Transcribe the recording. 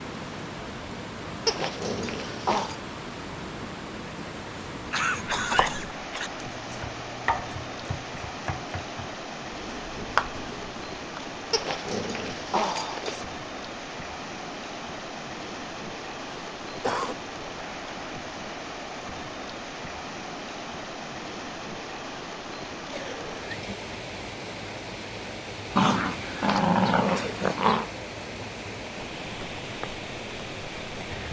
(no speech)